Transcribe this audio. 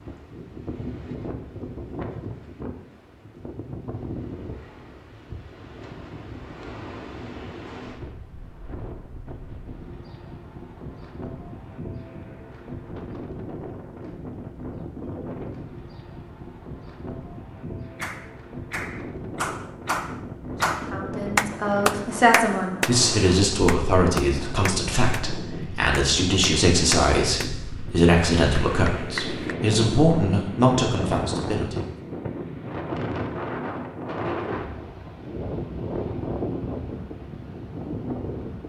Sazamon. This irresistible authority is a constant fact, and its judicious exercise is an accidental occurrence. It is important not to confound stability.